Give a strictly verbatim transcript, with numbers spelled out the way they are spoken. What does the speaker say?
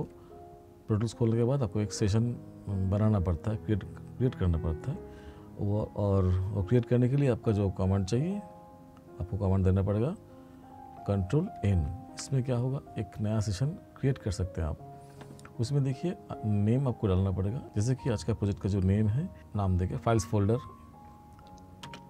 Pro tools खोलने के बाद आपको एक सेशन बनाना पड़ता है, क्रिएट क्रिएट करना पड़ता है वो, और वो क्रिएट करने के लिए आपका जो कमांड चाहिए आपको कमांड देना पड़ेगा कंट्रोल एन। इसमें क्या होगा, एक नया सेशन क्रिएट कर सकते हैं आप। उसमें देखिए नेम आपको डालना पड़ेगा, जैसे कि आज का प्रोजेक्ट का जो नेम है, नाम देके फाइल्स फोल्डर